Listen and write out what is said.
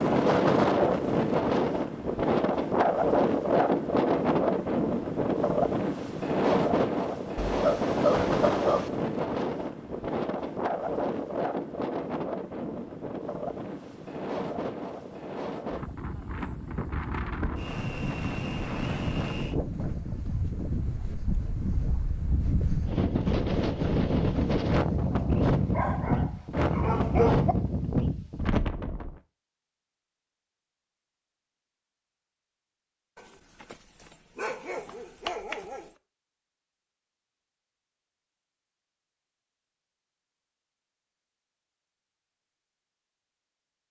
(no speech)